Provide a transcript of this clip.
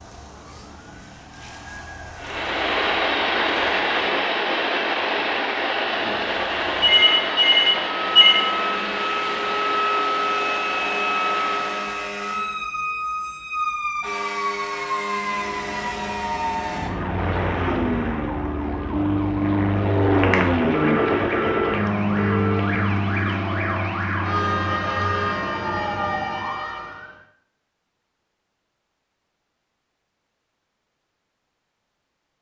(no speech)